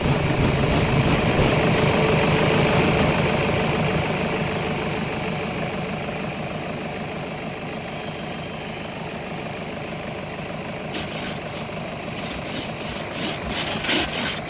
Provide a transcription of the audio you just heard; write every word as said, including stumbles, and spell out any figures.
(no speech)